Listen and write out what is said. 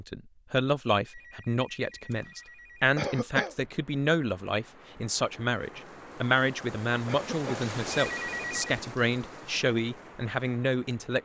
expectant. Her love life had not yet commenced, and, in fact, there could be no love life in such a marriage with a man much older than herself, scatterbrained, showy, and having no intellectual